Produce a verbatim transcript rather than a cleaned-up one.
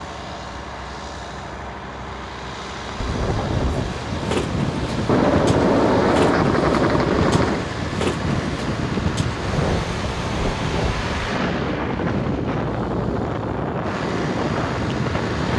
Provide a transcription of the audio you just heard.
(no speech)